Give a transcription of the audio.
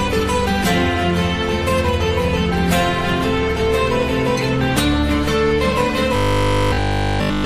(no speech)